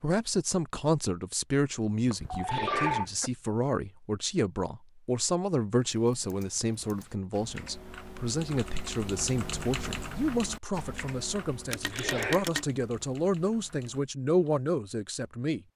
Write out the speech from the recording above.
Perhaps at some concert of spiritual music you've had occasion to see Ferrari or Chia Bra or some other virtuoso in the same sort of convulsions, presenting a picture of the same torture. You must profit from the circumstances which have brought us together to learn those things which no one knows except me.